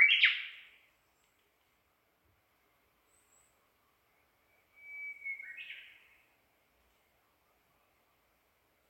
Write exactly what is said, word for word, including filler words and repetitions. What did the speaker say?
(no speech)